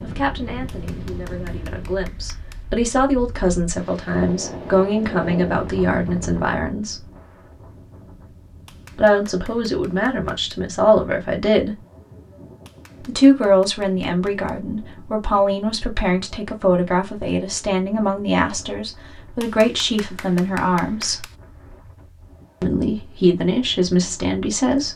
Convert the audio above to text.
of Captain Anthony, who never got even a glimpse. But he saw the old cousin several times, going and coming about the yard and its environs. But I don't suppose it would matter much to Miss Oliver if I did. The two girls were in the Embry garden, where Pauline was preparing to take a photograph of Ada standing among the asters, with a great sheaf of them in her arms. Heathenish, as Mrs. Danby says.